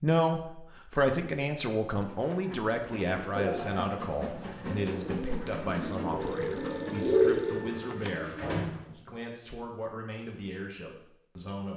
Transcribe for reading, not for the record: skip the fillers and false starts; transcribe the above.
No, for I think an answer will come only directly after I have sent out a call, and it has been picked up by some operator. We've stripped the Whizzer bare. He glanced toward what remained of the airship, the zone of